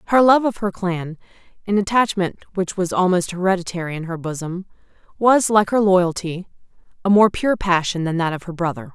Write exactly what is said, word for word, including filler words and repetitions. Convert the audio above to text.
Her love of her clan, an attachment which was almost hereditary in her bosom, was, like her loyalty, a more pure passion than that of her brother.